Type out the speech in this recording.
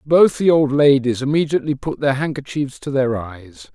Both the old ladies immediately put their handkerchiefs to their eyes.